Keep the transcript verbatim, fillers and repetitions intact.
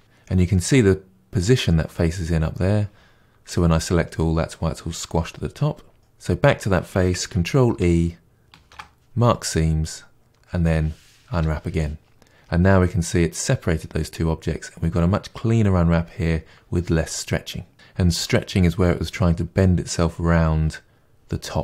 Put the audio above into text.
And you can see the position that face is in up there. So when I select all, that's why it's all squashed at the top. So back to that face, Control E, mark seams, and then unwrap again. And now we can see it's separated those two objects, and we've got a much cleaner unwrap here with less stretching. And stretching is where it was trying to bend itself around the top.